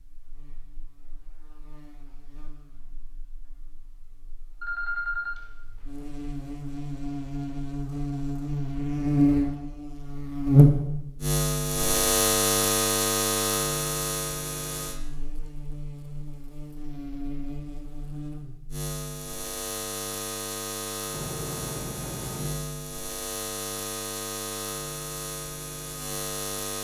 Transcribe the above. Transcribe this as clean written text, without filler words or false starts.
(no speech)